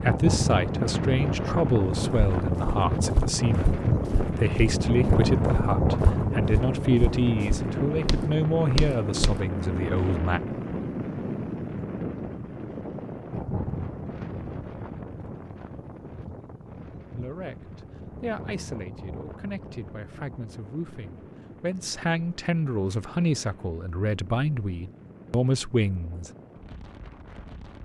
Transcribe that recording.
At this sight a strange trouble swelled in the hearts of the seamen. They hastily quitted the hut, and did not feel at ease until they could no more hear the sobbings of the old man. Erect, they are isolated or connected by fragments of roofing, whence hang tendrils of honeysuckle and red bindweed, enormous wings.